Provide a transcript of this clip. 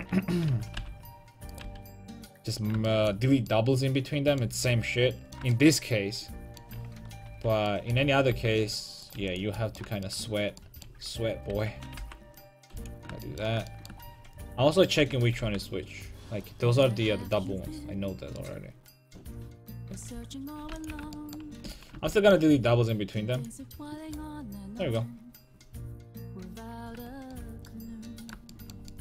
Just delete doubles in between them. It's same shit in this case, but in any other case, yeah, you have to kind of sweat boy. I'll do that. I'm also checking which one is which. Like those are the double ones. I know that already. I'm still gonna delete doubles in between them. There we go.